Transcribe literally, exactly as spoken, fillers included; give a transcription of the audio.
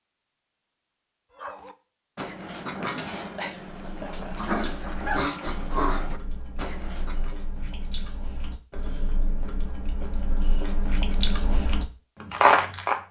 (no speech)